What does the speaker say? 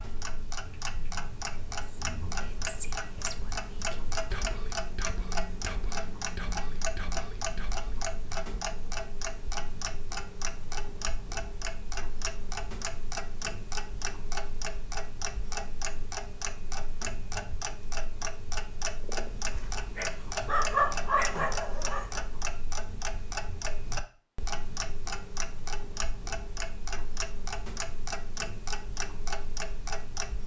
Let's see what we can do.